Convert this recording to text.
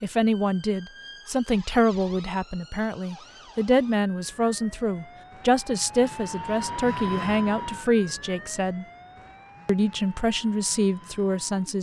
If anyone did, something terrible would happen apparently. The dead man was frozen through, just as stiff as a dressed turkey you hang out to freeze, Jake said. Each impression received through her senses